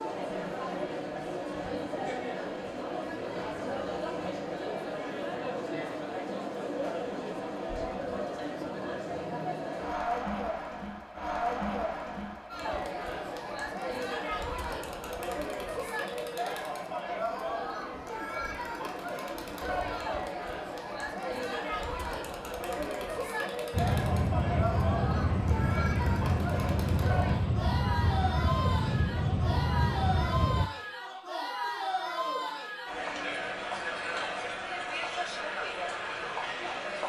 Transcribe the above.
(no speech)